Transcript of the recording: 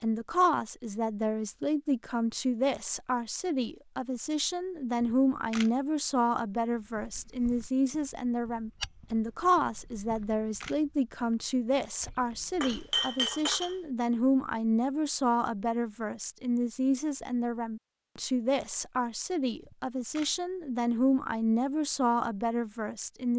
And the cause is that there is lately come to this, our city, a physician than whom I never saw a better versed in diseases and their remedies. And the cause is that there is lately come to this, our city, a physician than whom I never saw a better versed in diseases and their remedies. To this, our city, a physician than whom I never saw a better versed in